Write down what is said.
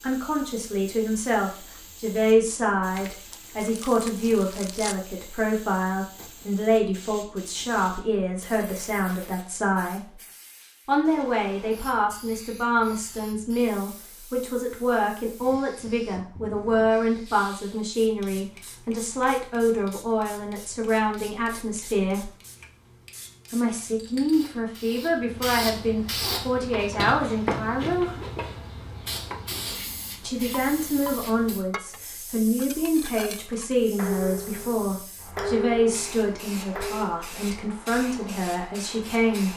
Unconsciously to himself, Gervase sighed as he caught a view of her delicate profile, and Lady Fulkwood's sharp ears heard the sound of that sigh. On their way they passed Mr. Barmerston's mill, which was at work in all its vigour with a whir and buzz of machinery and a slight odour of oil in its surrounding atmosphere. Am I sickening for a fever before I have been 48 hours in Cairo? She began to move onwards, her Nubian page preceding her as before. Gervase stood in her path and confronted her as she came.